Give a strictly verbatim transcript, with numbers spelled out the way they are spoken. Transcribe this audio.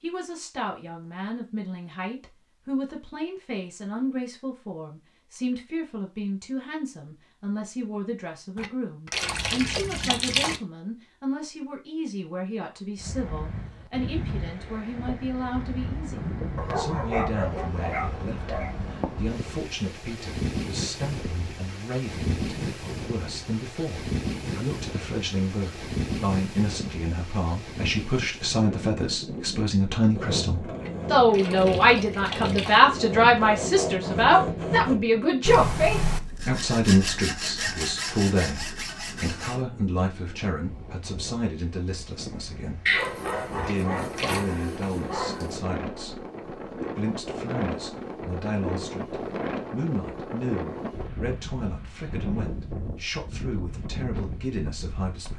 He was a stout young man of middling height, who with a plain face and ungraceful form seemed fearful of being too handsome unless he wore the dress of a groom, and too much like a gentleman unless he were easy where he ought to be civil, and impudent where he might be allowed to be easy. Some way down from where he had left him, the unfortunate Peter was stamping and raving worse than before. I looked at the fledgling bird, lying innocently in her palm, as she pushed aside the feathers, exposing a tiny crystal. Oh no, I did not come to Bath to drive my sisters about. That would be a good joke, eh? Outside in the streets it was full day, and the colour and life of Charon had subsided into listlessness again. A dim, dreary dullness and silence. Glimpsed flowers on the Daleham street. Moonlight, noon, red twilight flickered and went, shot through with the terrible giddiness of hyperspace.